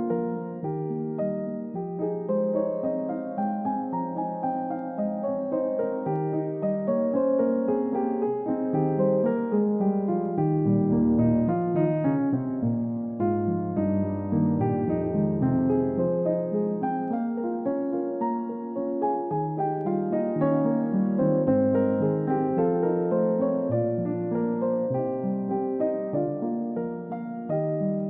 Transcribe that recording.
(no speech)